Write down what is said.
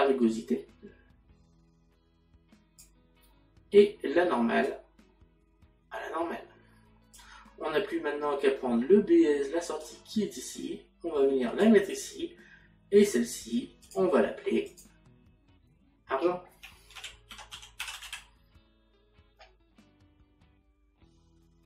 rugosité. Et la normale à la normale. On n'a plus maintenant qu'à prendre le BS, la sortie qui est ici. On va venir la mettre ici. Et celle-ci, on va l'appeler argent.